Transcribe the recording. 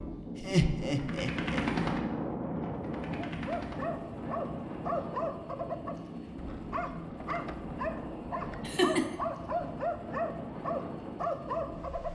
(no speech)